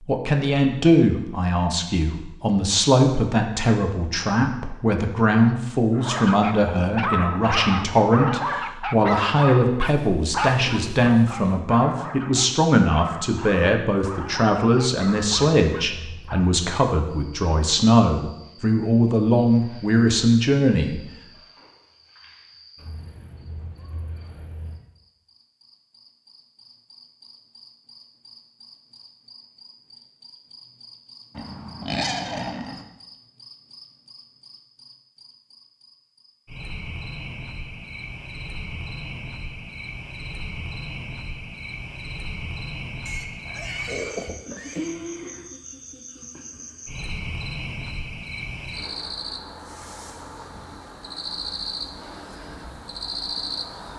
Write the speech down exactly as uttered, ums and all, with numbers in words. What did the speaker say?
What can the ant do, I ask you, on the slope of that terrible trap, where the ground falls from under her in a rushing torrent, while a hail of pebbles dashes down from above? It was strong enough to bear both the travellers and their sledge, and was covered with dry snow through all the long, wearisome journey.